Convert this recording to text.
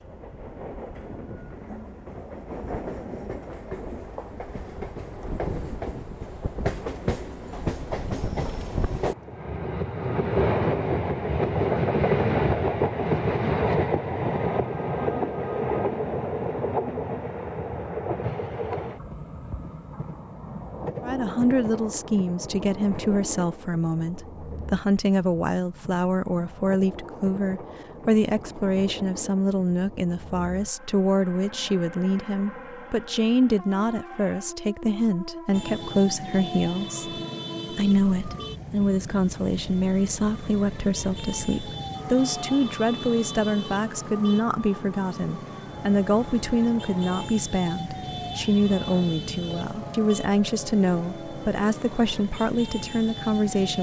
Tried 100 little schemes to get him to herself for a moment. The hunting of a wild flower or a four-leafed clover, or the exploration of some little nook in the forest toward which she would lead him. But Jane did not at first take the hint and kept close at her heels. "I know it," and with his consolation Mary softly wept herself to sleep. Those two dreadfully stubborn facts could not be forgotten, and the gulf between them could not be spanned. She knew that only too well. She was anxious to know, but asked the question partly to turn the conversation